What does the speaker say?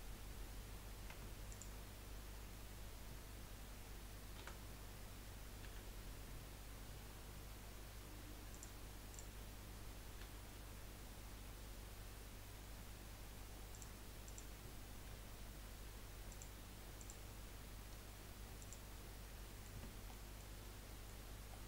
(no speech)